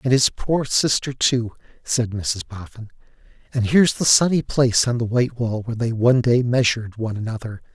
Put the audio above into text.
"And his poor sister, too," said Mrs. Boffin. "And here's the sunny place on the white wall where they one day measured one another.